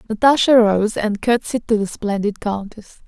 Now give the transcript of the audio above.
Natasha rose and curtsied to the splendid countess.